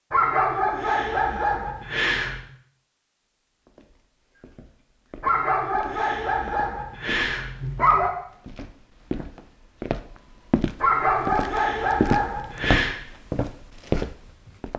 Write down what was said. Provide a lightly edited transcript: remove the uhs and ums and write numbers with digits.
(no speech)